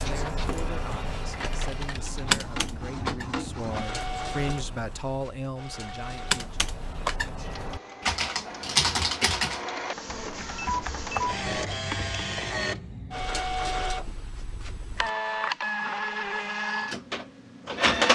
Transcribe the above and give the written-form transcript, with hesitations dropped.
Setting the center of a great green sward, fringed by tall elms and giant beeches.